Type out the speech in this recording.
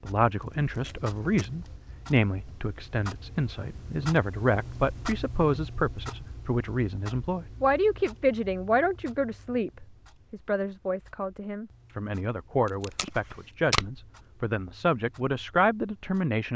The logical interest of reason, namely, to extend its insight, is never direct, but presupposes purposes for which reason is employed. Why do you keep fidgeting? Why don't you go to sleep? His brother's voice called to him. From any other quarter with respect to its judgments, for then the subject would ascribe the determination